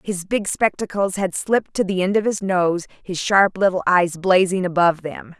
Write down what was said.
His big spectacles had slipped to the end of his nose, his sharp little eyes blazing above them.